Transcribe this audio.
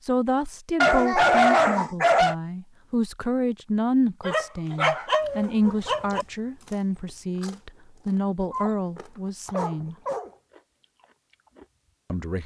So thus did both these nobles die, whose courage none could stain. An English archer then perceived the noble earl was slain.